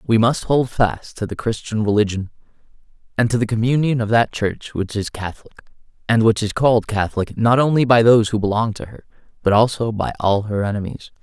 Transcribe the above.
We must hold fast to the Christian religion and to the communion of that church which is Catholic, and which is called Catholic not only by those who belong to her, but also by all her enemies.